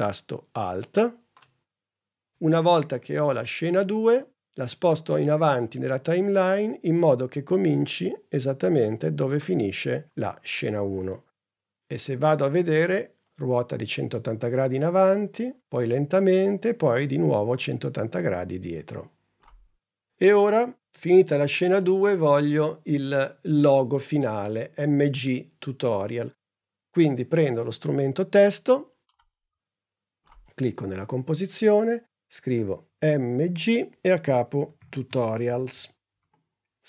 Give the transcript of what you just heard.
tasto Alt. Una volta che ho la scena 2, la sposto in avanti nella timeline in modo che cominci esattamente dove finisce la scena 1. E se vado a vedere, ruota di 180 gradi in avanti, poi lentamente, poi di nuovo 180 gradi dietro. E ora, finita la scena 2, voglio il logo finale, MG Tutorial. Quindi prendo lo strumento testo, clicco nella composizione, scrivo MG e a capo Tutorials.